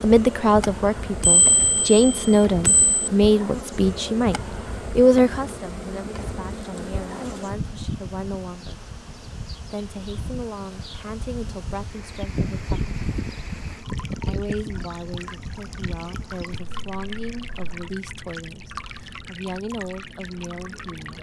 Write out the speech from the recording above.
Amid the crowds of work people, Jane Snowdon made what speed she might. It was her custom, whenever dispatched on the errand, to run till she could run no longer, then to hasten along, panting until breath and strength were recovered. Highways and byways of Tortilla, there was a thronging of released toilers, of young and old, of male and female.